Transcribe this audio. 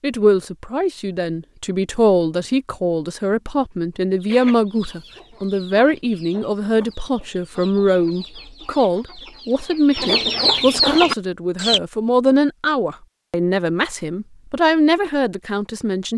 It will surprise you then to be told that he called at her apartment in the Via Margutta on the very evening of her departure from Rome. Called, was admitted, was closeted with her for more than an hour. I never met him, but I have never heard the Countess mention